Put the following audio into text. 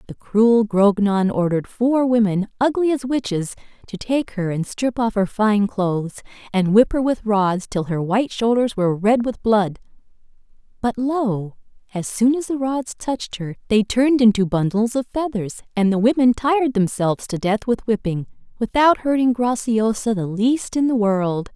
The cruel Grognon ordered 4 women, ugly as witches, to take her and strip off her fine clothes, and whip her with rods till her white shoulders were red with blood. But lo! As soon as the rods touched her, they turned into bundles of feathers, and the women tired themselves to death with whipping, without hurting Graciosa the least in the world.